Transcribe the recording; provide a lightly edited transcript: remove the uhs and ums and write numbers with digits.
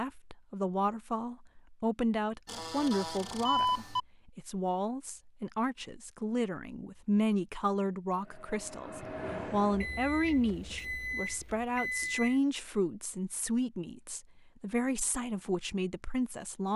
left of the waterfall opened out a wonderful grotto, its walls and arches glittering with many-colored rock crystals, while in every niche were spread out strange fruits and sweetmeats, the very sight of which made the princess long